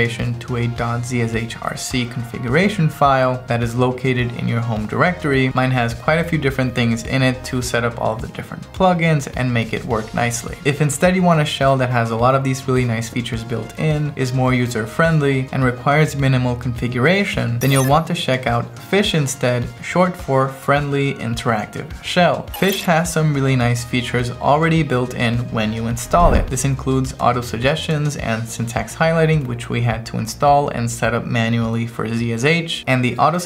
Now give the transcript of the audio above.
to a .zshrc configuration file that is located in your home directory. Mine has quite a few different things in it to set up all of the different plugins and make it work nicely. If instead you want a shell that has a lot of these really nice features built in, is more user-friendly, and requires minimal configuration, then you'll want to check out Fish instead, short for Friendly Interactive Shell. Fish has some really nice features already built in when you install it. This includes auto suggestions and syntax highlighting, which we had to install and set up manually for ZSH, and the auto